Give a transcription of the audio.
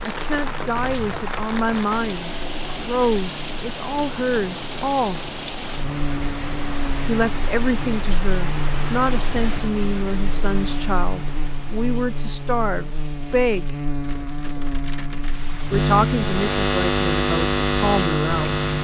I can't die with it on my mind. Rose, it's all hers, all. He left everything to her, not a cent to me nor his son's child. We were to starve, beg. We're talking to Mrs. Lightman about to calm her out.